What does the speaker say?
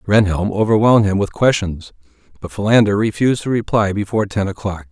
Rehnhjelm overwhelmed him with questions, but Falander refused to reply before 10 o'clock.